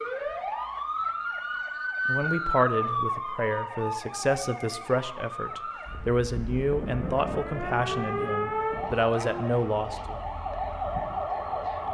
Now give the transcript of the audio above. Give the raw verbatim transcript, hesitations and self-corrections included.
And when we parted with a prayer for the success of this fresh effort, there was a new and thoughtful compassion in him that I was at no loss to.